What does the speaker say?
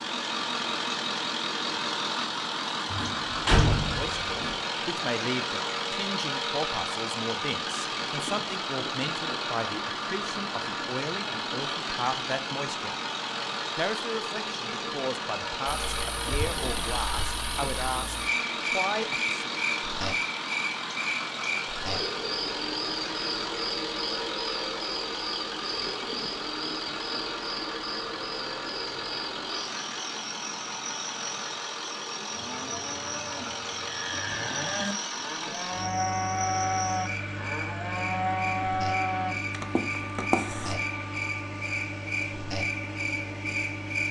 It may leave the tinging corpuscles more dense, and something augmented by the accretion of the oily and earthy part of that moisture. Clarity reflection is caused by the parts of air or glass. I would ask, why?